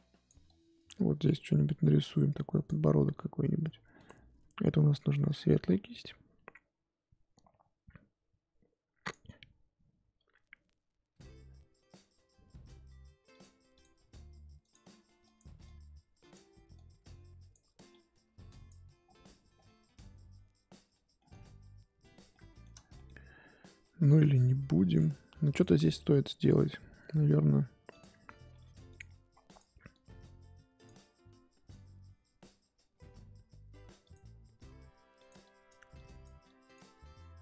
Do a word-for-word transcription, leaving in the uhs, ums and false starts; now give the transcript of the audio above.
Вот здесь что-нибудь нарисуем, такой подбородок какой-нибудь. Это у нас нужна светлая кисть. Ну или не будем. Ну что-то здесь стоит сделать, наверное.